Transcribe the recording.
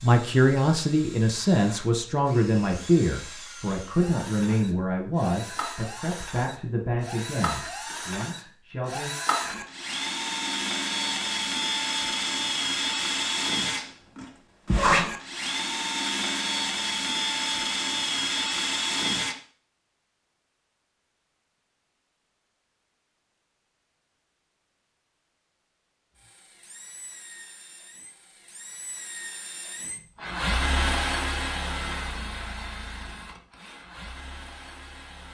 My curiosity, in a sense, was stronger than my fear, for I could not remain where I was, but crept back to the bank again. What, Sheldon?